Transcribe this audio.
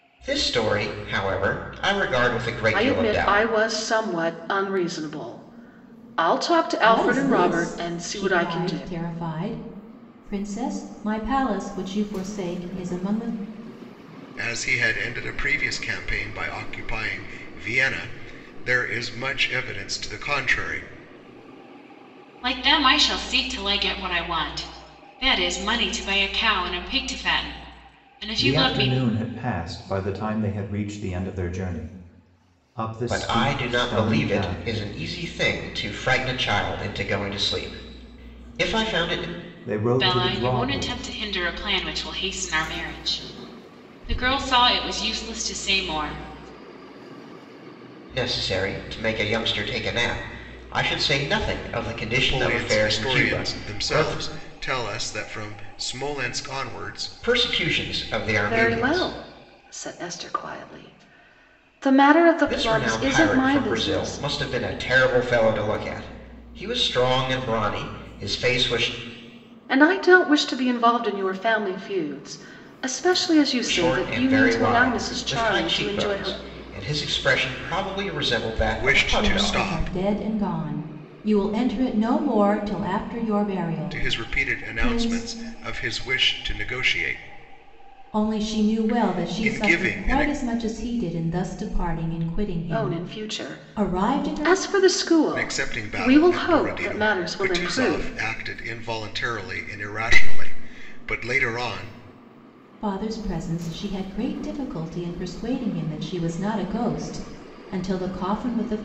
This story, however, I regard with a great deal of doubt. I was somewhat unreasonable. I'll talk to Alfred and Robert and see what I can do. Terrified. Princess, my palace, which you forsake, is among the... As he had ended a previous campaign by occupying Vienna, there is much evidence to the contrary. Like them, I shall seek till I get what I want. That is, money to buy a cow and a pig to fatten. And if you love me... The afternoon had passed by the time they had reached the end of their journey. But I do not believe it is an easy thing to frighten a child into going to sleep. If I found it... They rode Bella, you won't attempt to hinder a plan which will hasten our marriage. The girl saw it was useless to say more. Necessary to make a youngster take a nap. I should say nothing of the condition of affairs in Cuba. Themselves tell us that from Smolensk onwards... Persecutions of the Armenians... Very well, said Esther quietly. The matter of the plums isn't my business. Brazil must have been a terrible fellow to look at. He was strong and brawny. His face was... And I don't wish to be involved in your family feuds, especially as you say that you need to allow Mrs. Charlie to enjoy her... And his expression probably resembled that wished to stop. Dead and gone. You will enter it no more till after your burial. To his repeated announcements of his wish to negotiate. Only she knew well that she suffered quite as much as he did in thus departing and quitting him. Own in future. Arrived at her... As for the school, we will hope that matters will improve. Acted involuntarily and irrationally, but later on... Father's presence, she had great difficulty in persuading him that she was not a ghost, until the coffin with the